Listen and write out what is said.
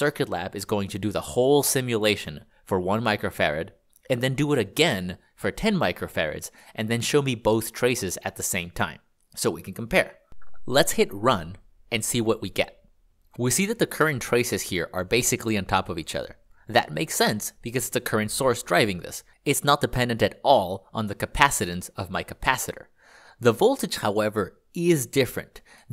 Circuit Lab is going to do the whole simulation for 1 microfarad, and then do it again for 10 microfarads, and then show me both traces at the same time, so we can compare. Let's hit run and see what we get. We see that the current traces here are basically on top of each other. That makes sense because it's the current source driving this. It's not dependent at all on the capacitance of my capacitor. The voltage, however, is different.